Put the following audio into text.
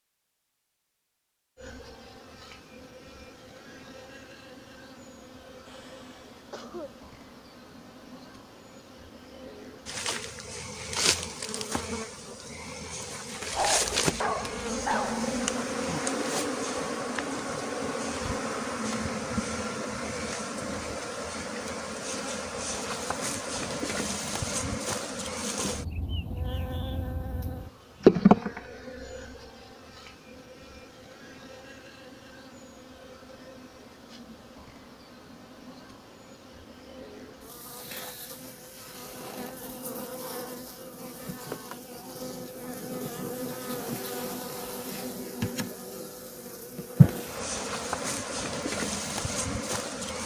(no speech)